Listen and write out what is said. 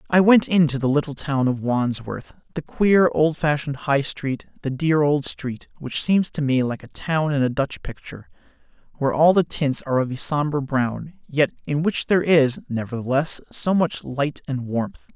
I went into the little town of Wandsworth, the queer, old-fashioned high street, the dear old street, which seems to me like a town in a Dutch picture, where all the tints are of a somber brown, yet in which there is, nevertheless, so much light and warmth.